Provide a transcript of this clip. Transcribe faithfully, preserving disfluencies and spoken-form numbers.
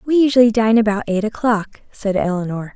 We usually dine about eight o'clock, said Eleanor.